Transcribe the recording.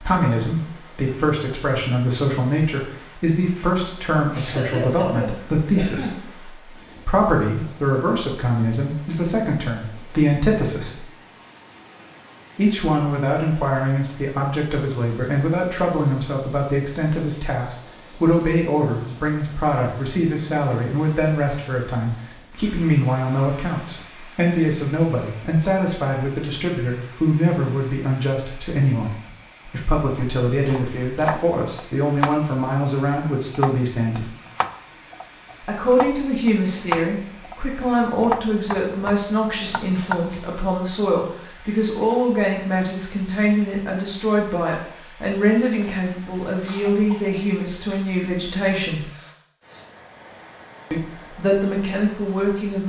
Communism, the first expression of the social nature, is the first term of social development, the thesis. Property, the reverse of communism, is the second term, the antithesis. Each one, without inquiring as to the object of his labor, and without troubling himself about the extent of his task, would obey orders, bring his product, receive his salary, and would then rest for a time, keeping meanwhile no accounts, envious of nobody, and satisfied with the distributor who never would be unjust to anyone. If public utility had interfered, that forest, the only one for miles around, would still be standing. According to the humus theory, quicklime ought to exert the most noxious influence upon the soil, because all organic matters contained in it are destroyed by it and rendered incapable of yielding their humus to a new vegetation. That the mechanical working of